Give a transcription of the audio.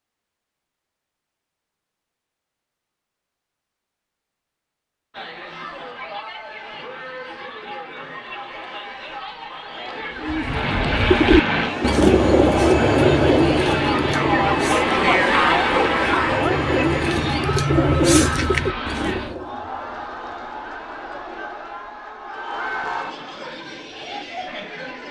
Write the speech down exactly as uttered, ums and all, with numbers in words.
(no speech)